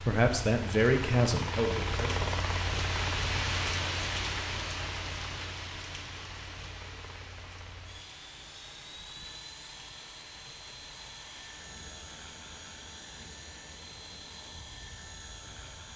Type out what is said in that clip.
Perhaps that very chasm held the treasure.